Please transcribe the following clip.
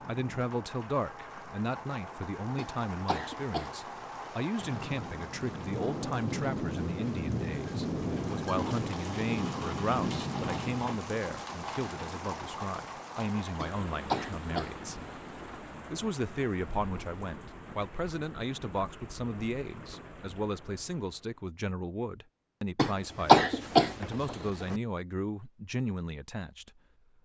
I then traveled till dark, and that night, for the only time in my experience, I used in camping a trick of the old-time trappers in the Indian days. It was while hunting in vain for a grouse that I came on the bear and killed it as above described. I am using my own language, not Marriott's. This was the theory upon which I went. While president, I used to box with some of the aides, as well as play single stick with General Wood, many prize fighters, and to most of those I knew I grew genuinely attached.